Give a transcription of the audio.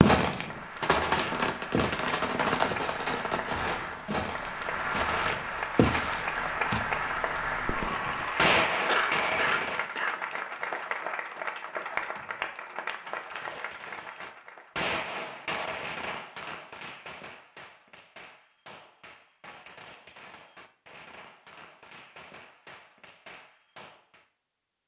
(no speech)